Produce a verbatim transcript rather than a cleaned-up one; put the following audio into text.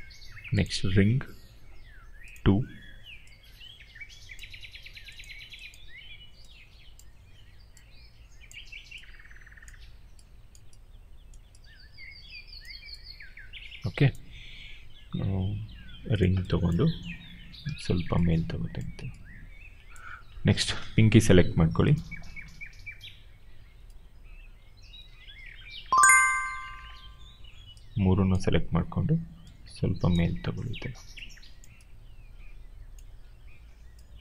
Next ring two, okay. uh, ring ತಗೊಂಡು ಸ್ವಲ್ಪ ಮೇಲ್ ತಗೋತೀನಿ. ನೆಕ್ಸ್ಟ್ ಪಿಂಕಿ ಸೆಲೆಕ್ಟ್ ಮಾಡ್ಕೊಳ್ಳಿ. ಮೂರನ್ನು ಸೆಲೆಕ್ಟ್ ಮಾಡಿಕೊಂಡು ಸ್ವಲ್ಪ ಮೇಲ್ ತಗೊಳ್ಳುತ್ತೆ.